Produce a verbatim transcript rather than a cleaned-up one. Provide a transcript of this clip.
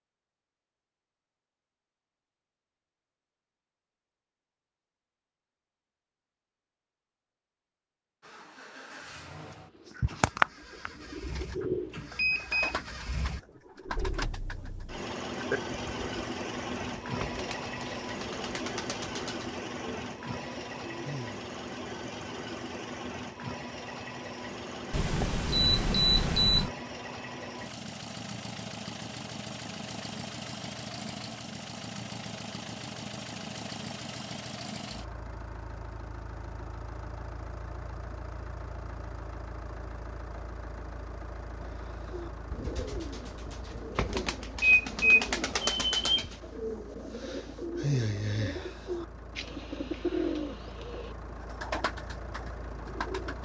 Ay, ay, ay.